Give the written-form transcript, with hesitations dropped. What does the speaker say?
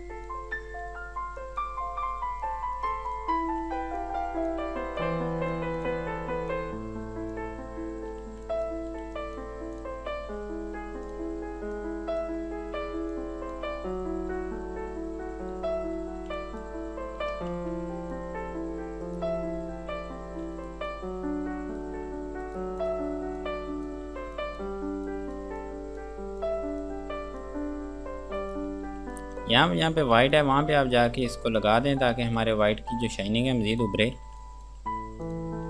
यहाँ पे वाइट है, वहाँ पे आप जाके इसको लगा दें ताकि हमारे वाइट की जो शाइनिंग है मज़ीद उभरे।